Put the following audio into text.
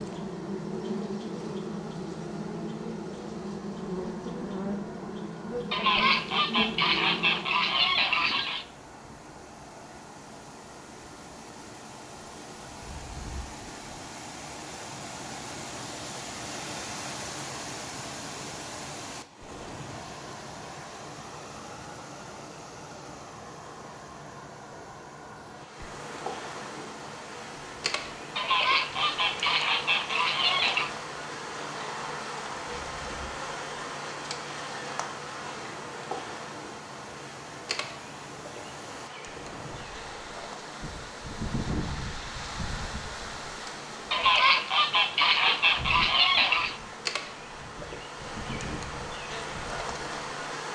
(no speech)